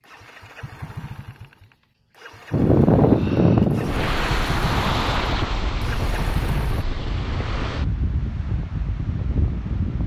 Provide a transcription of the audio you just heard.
(no speech)